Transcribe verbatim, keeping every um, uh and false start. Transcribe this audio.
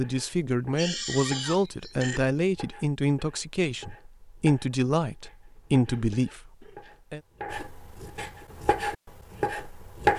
The disfigured man was exalted and dilated into intoxication, into delight, into belief.